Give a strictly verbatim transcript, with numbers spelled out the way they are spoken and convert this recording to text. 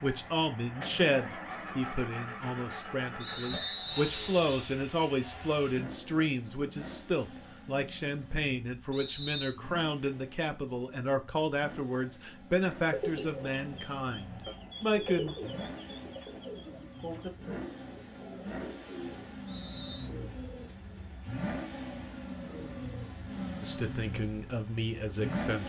which almond shed he put in almost frantically, which flows and has always flowed in streams, which is spilt like champagne, and for which men are crowned in the Capitol and are called afterwards benefactors of mankind. My good... Hold it. Just thinking of me as eccentric.